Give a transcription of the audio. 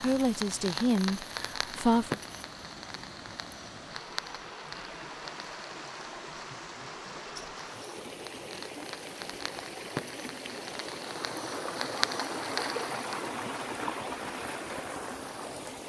Her letters to him, far from...